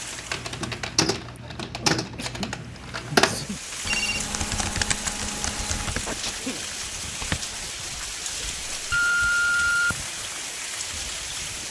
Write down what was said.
(no speech)